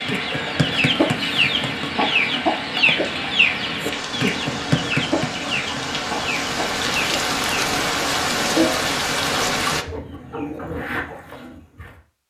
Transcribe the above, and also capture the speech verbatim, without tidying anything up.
(no speech)